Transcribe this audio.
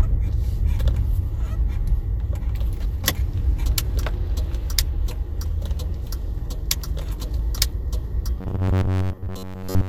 (no speech)